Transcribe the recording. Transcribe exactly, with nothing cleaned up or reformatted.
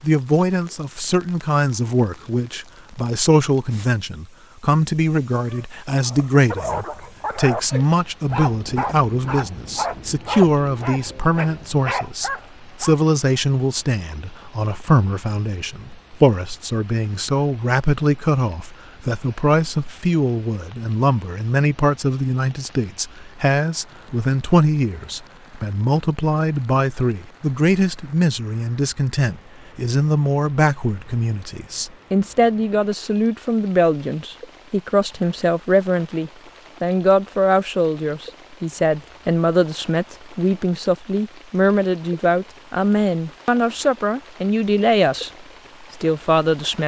the avoidance of certain kinds of work which, by social convention, come to be regarded as degrading, takes much ability out of business. Secure of these permanent sources, civilization will stand on a firmer foundation. Forests are being so rapidly cut off that the price of fuel wood and lumber in many parts of the United States has, within twenty years, been multiplied by three. The greatest misery and discontent is in the more backward communities. Instead, he got a salute from the Belgians. He crossed himself reverently. "Thank God for our soldiers," he said, and Mother de Smet, weeping softly, murmured a devout Amen. "On our supper, and you delay us." Still Father de Smet